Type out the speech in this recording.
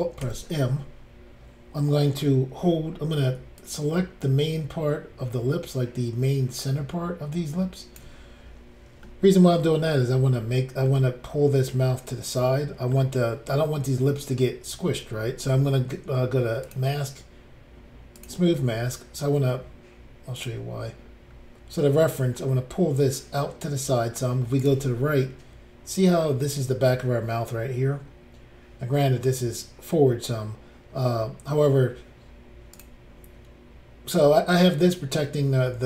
press M. I'm going to select the main part of the lips, like the main center part of these lips. Reason why I'm doing that is I want to pull this mouth to the side. I don't want these lips to get squished, right? So I'm going to go to mask, smooth mask. So I'll show you why. So the reference, I want to pull this out to the side some. If we go to the right, see how this is the back of our mouth right here? Now granted, this is forward some. However, so I have this protecting the